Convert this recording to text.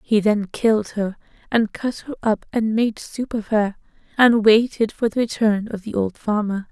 He then killed her and cut her up and made soup of her, and waited for the return of the old farmer.